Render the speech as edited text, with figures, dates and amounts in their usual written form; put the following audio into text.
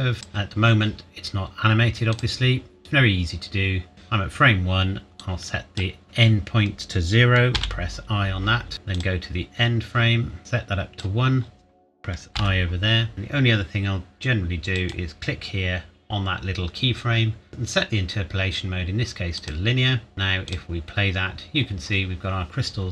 At the moment it's not animated, obviously. It's very easy to do. I'm at frame 1. I'll set the end point to 0, press I on that, then go to the end frame, set that up to 1, press I over there. And the only other thing I'll generally do is click here on that little keyframe and set the interpolation mode, in this case to linear. Now if we play that, you can see we've got our crystals